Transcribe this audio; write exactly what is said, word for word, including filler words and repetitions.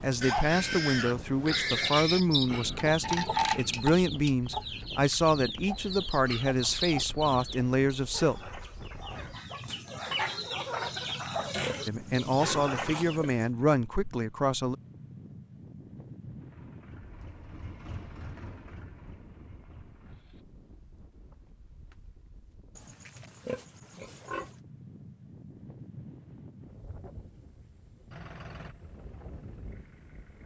As they passed the window through which the farther moon was casting its brilliant beams, I saw that each of the party had his face swathed in layers of silk, and all saw the figure of a man run quickly across a